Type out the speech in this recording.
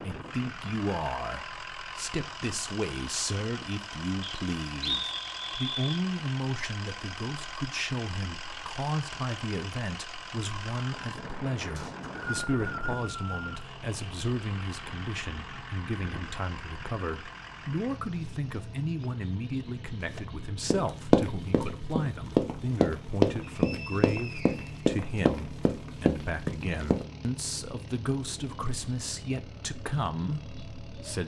I think you are. Step this way, sir, if you please. The only emotion that the ghost could show him, caused by the event, was one of pleasure. The spirit paused a moment, as observing his condition and giving him time to recover. Nor could he think of anyone immediately connected with himself to whom he could apply them. The finger pointed from the grave to him and back again. "Of the ghost of Christmas yet to come," said